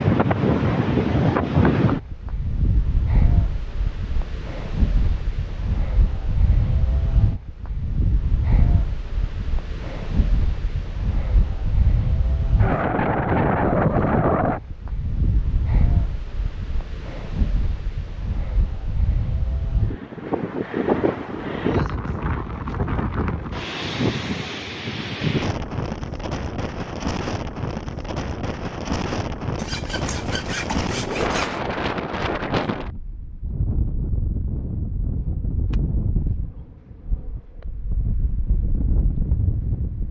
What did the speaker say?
(no speech)